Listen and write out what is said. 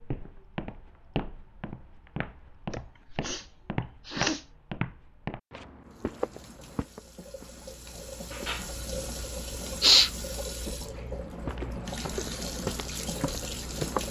(no speech)